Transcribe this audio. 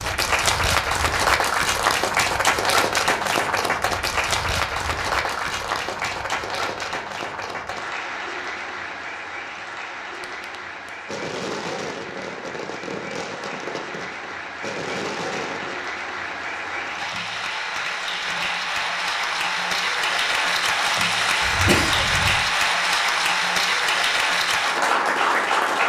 (no speech)